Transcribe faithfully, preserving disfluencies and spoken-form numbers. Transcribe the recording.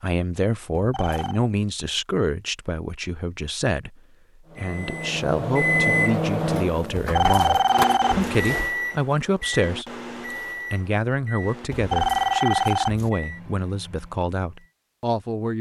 I am therefore by no means discouraged by what you have just said, and shall hope to lead you to the altar ere long. Come, Kitty, I want you upstairs." And gathering her work together, she was hastening away when Elizabeth called out, "Awful were you